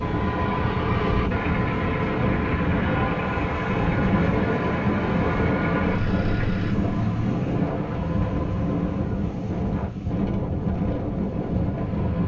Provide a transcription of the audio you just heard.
(no speech)